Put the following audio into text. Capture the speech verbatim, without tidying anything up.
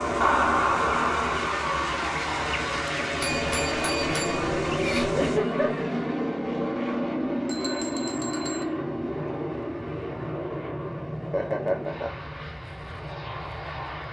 (no speech)